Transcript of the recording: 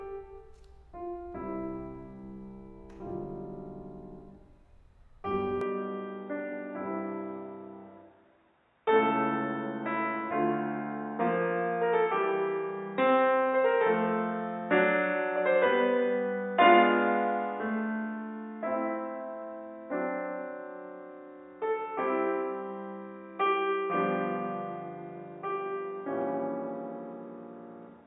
(no speech)